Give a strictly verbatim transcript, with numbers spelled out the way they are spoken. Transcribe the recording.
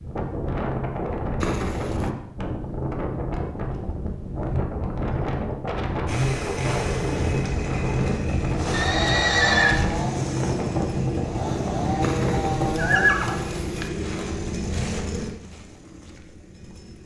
(no speech)